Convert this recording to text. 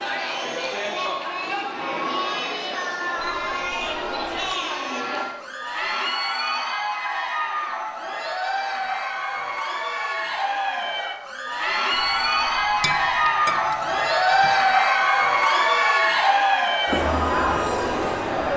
(no speech)